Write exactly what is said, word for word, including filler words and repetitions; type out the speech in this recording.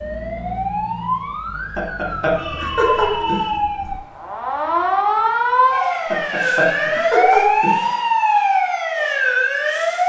(no speech)